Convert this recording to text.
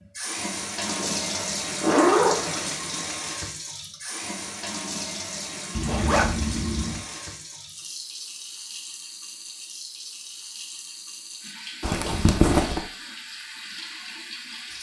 (no speech)